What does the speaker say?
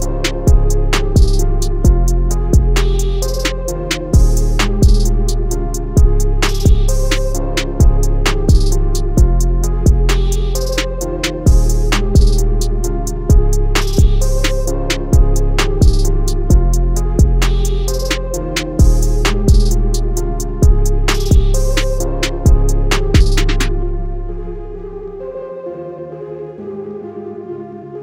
(no speech)